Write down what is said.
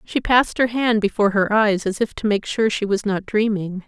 She passed her hand before her eyes as if to make sure she was not dreaming.